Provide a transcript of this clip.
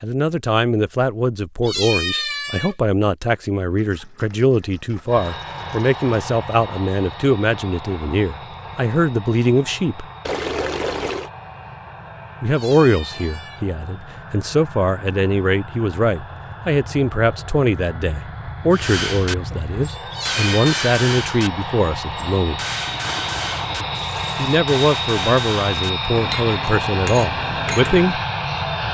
At another time, in the flat woods of Port Orange, I hope I am not taxing my reader's credulity too far, or making myself out a man of too imaginative an ear, I heard the bleating of sheep. "We have orioles here," he added, and so far, at any rate, he was right. I had seen perhaps 20 that day. Orchard orioles, that is, and one sat in a tree before us at the moment. He never was for barbarizing a poor colored person at all. Whipping?